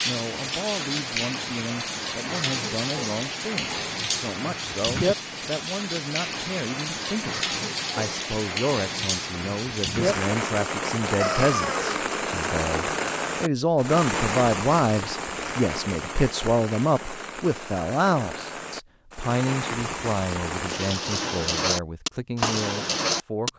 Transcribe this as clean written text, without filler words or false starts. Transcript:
You know, a ball leaves one feeling that one has done a wrong thing. So much so that one does not care even to think of it. I suppose your Excellency knows that this land traffics in dead peasants, he bawled. It is all done to provide wives. Yes, may the pit swallow them up with foul owls. Pining to be flying over the branching floor where, with clicking wheels, 4